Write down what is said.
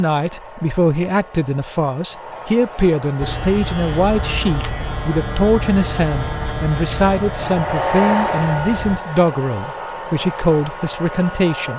night before he acted in a farce, he appeared on the stage in a white sheet with a torch in his hand, and recited some profane and indecent doggerel, which he called his recantation.